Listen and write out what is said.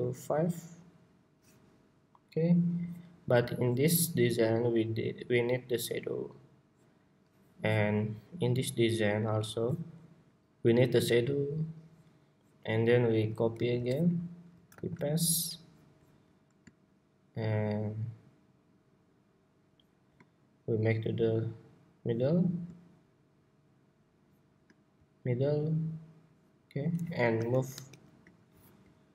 5. Okay, but in this design we need the shadow, and in this design also we need the shadow, and then we copy again, we paste, and we make to the middle, okay, and move